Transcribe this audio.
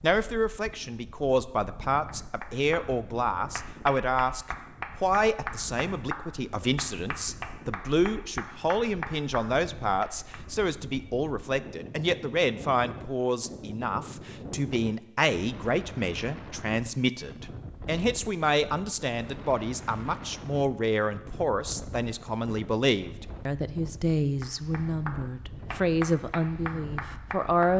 Now, if the reflection be caused by the parts of air or glass, I would ask, why at the same obliquity of incidence, the blue should wholly impinge on those parts so as to be all reflected, and yet the red find pores enough to be in a great measure transmitted. And hence we may understand that bodies are much more rare and porous than is commonly believed. That his days were numbered, phrase of unbelief, for are